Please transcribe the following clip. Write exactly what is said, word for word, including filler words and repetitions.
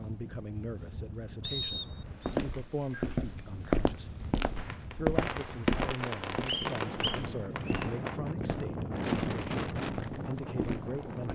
on becoming nervous at recitation. He performed the feat unconsciously. Throughout this entire morning, his thumbs were observed to be in a chronic state of excitation, indicating great limit